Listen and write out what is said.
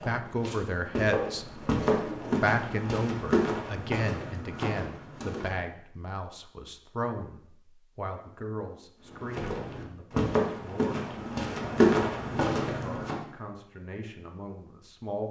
back over their heads, back and over, again and again. The bagged mouse was thrown, while the girls screamed and the boys roared. Consternation among the small